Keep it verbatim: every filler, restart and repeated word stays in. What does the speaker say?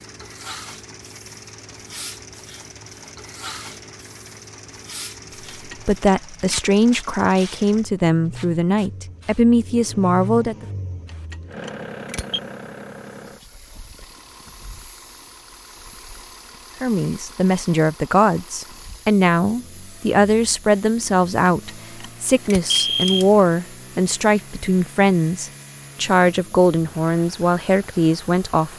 But that a strange cry came to them through the night. Epimetheus marveled at the Hermes, the messenger of the gods. And now the others spread themselves out, sickness and war and strife between friends, charge of golden horns, while Heracles went off